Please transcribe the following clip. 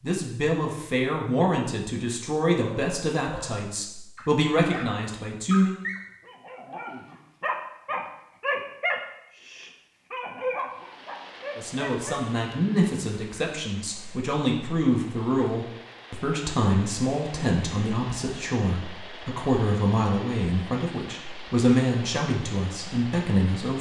This bill of fare, warranted to destroy the best of appetites, will be recognized by 2... Let's know of some magnificent exceptions, which only prove the rule. The first time, a small tent on the opposite shore, a quarter of a mile away, in front of which was a man shouting to us and beckoning us over.